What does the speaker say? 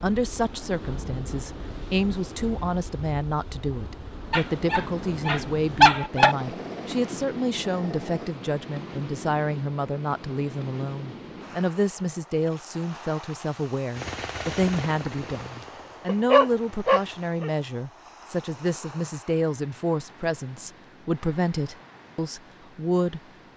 Under such circumstances, Eames was too honest a man not to do it, let the difficulties in his way be what they might. She had certainly shown defective judgment in desiring her mother not to leave them alone, and of this Mrs. Dale soon felt herself aware. The thing had to be done, and no little precautionary measure, such as this of Mrs. Dale's enforced presence, would prevent it.